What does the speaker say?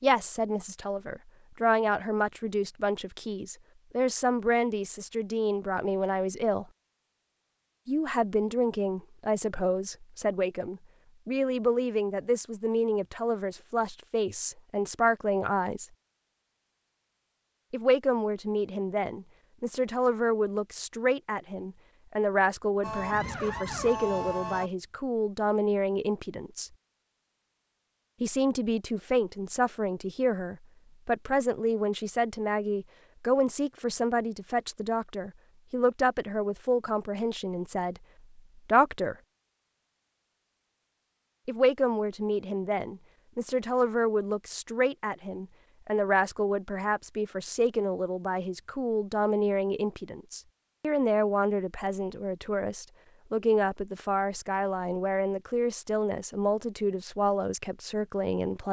"Yes," said Mrs. Tulliver, drawing out her much reduced bunch of keys. "There's some brandy Sister Deane brought me when I was ill." "You have been drinking, I suppose," said Wakem, really believing that this was the meaning of Tulliver's flushed face and sparkling eyes. If Wakem were to meet him then, Mr. Tulliver would look straight at him, and the rascal would perhaps be forsaken a little by his cool, domineering impudence. He seemed to be too faint and suffering to hear her, but presently when she said to Maggie, "Go and seek for somebody to fetch the doctor," he looked up at her with full comprehension and said, "Doctor?" If Wakem were to meet him then, Mr. Tulliver would look straight at him, and the rascal would perhaps be forsaken a little by his cool, domineering impudence. Here and there wandered a peasant or a tourist, looking up at the far skyline where in the clear stillness a multitude of swallows kept circling and